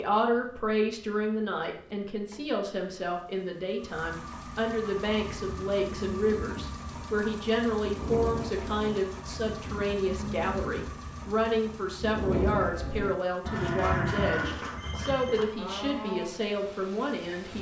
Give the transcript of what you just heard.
The otter preys during the night and conceals himself in the daytime under the banks of lakes and rivers, where he generally forms a kind of subterraneous gallery, running for several yards parallel to the water's edge, so that if he should be assailed from one end, he